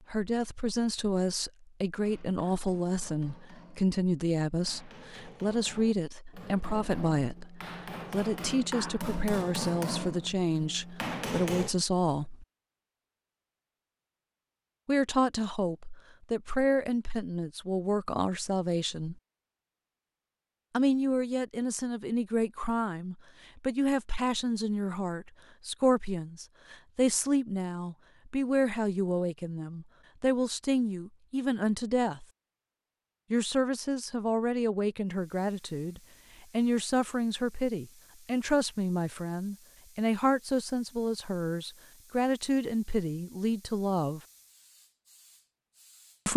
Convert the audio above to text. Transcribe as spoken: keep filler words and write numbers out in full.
Her death presents to us a great and awful lesson, continued the abbess. Let us read it and profit by it. Let it teach us to prepare ourselves for the change that awaits us all. We are taught to hope that prayer and penitence will work our salvation. I mean, you are yet innocent of any great crime, but you have passions in your heart, scorpions. They sleep now. Beware how you awaken them. They will sting you, even unto death. Your services have already awakened her gratitude, and your sufferings her pity. And trust me, my friend, in a heart so sensible as hers, gratitude and pity lead to love.